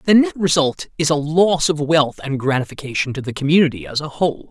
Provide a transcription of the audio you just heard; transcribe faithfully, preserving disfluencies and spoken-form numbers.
The net result is a loss of wealth and gratification to the community as a whole.